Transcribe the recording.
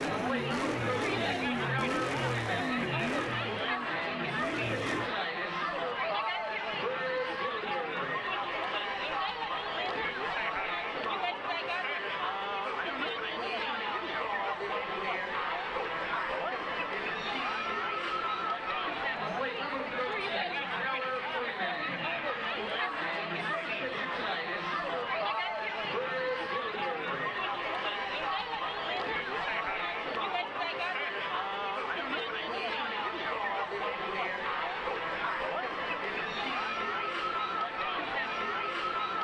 (no speech)